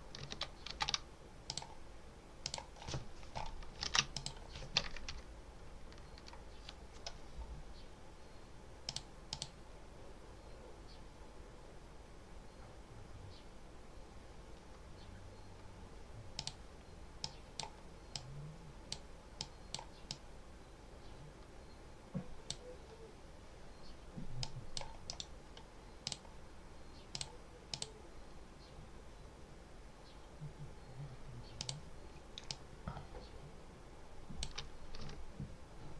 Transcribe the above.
(no speech)